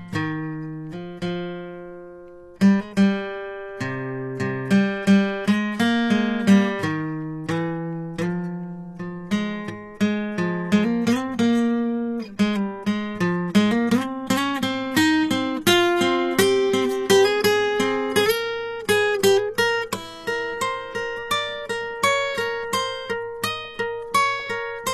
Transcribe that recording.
(no speech)